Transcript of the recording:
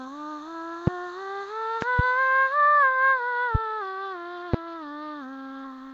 (no speech)